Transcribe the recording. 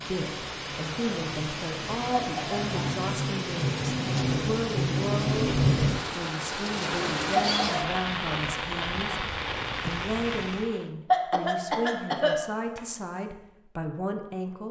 Here, the Queen can play all the old exhausting games, twirl and whirl, where you swing the baby round and round by his hands, and rag and ream, where you swing him from side to side by one ankle